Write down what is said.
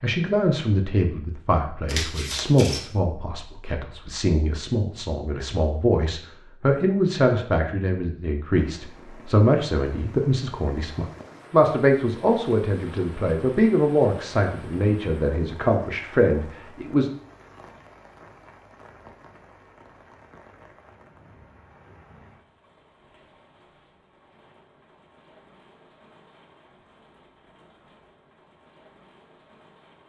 As she glanced from the table to the fireplace, where the smallest of all possible kettles was singing a small song in a small voice, her inward satisfaction evidently increased, so much so indeed that Mrs. Cornby smiled. Master Bates was also attentive to the play, but being of a more excitable nature than his accomplished friend, it was